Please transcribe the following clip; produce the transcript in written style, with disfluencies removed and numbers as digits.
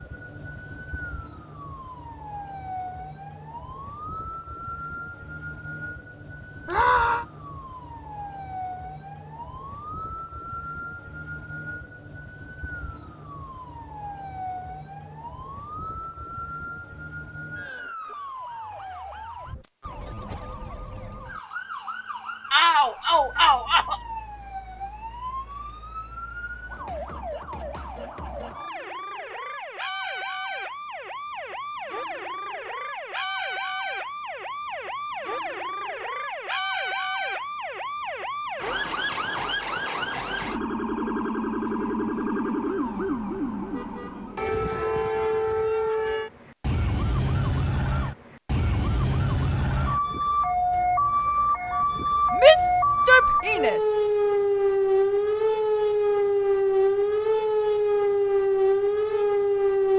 (no speech)